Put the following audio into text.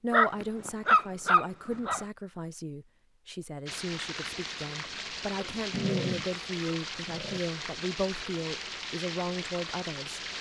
No, I don't sacrifice you. I couldn't sacrifice you, she said as soon as she could speak again. But I can't do anything good for you that I feel, that we both feel, is a wrong toward others.